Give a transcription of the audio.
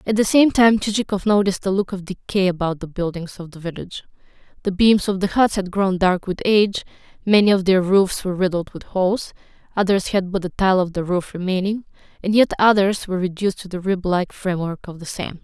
At the same time, Chichikov noticed a look of decay about the buildings of the village. The beams of the huts had grown dark with age, many of their roofs were riddled with holes, others had but the tile of the roof remaining, and yet others were reduced to the rib-like framework of the same.